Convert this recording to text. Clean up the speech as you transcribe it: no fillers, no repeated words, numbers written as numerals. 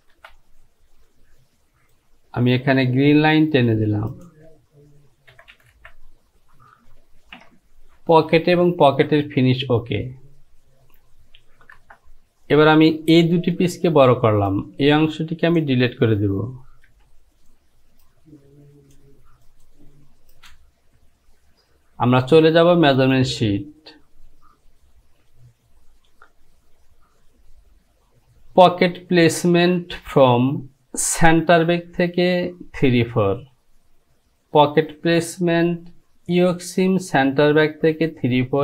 আমি এখানে green line টেনে দিলাম। পকেট এবং পকেটের ফিনিশ ওকে। এবার আমি এই দুটি পিসকে বড় করলাম, এই অংশটিকে আমি ডিলিট করে দেব। আমরা চলে যাব measurement sheet. Pocket placement from centre back থেকে 3-4, পকেট প্লেসমেন্ট ইয়োক সিম সেন্টার ব্যাক থেকে 3-4